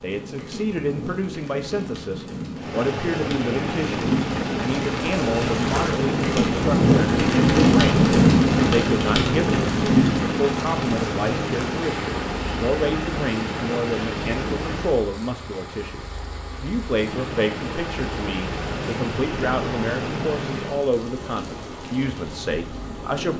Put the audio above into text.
They had succeeded in producing by synthesis what appeared to be living tissues, and even animals of moderately complex structure and frame. They could not give them the full complement of life characteristics, nor raise the brains to more than mechanical control of muscular tissue. The Euclades vaguely pictured to me the complete rout of American forces all over the continent. For amusement's sake, I shall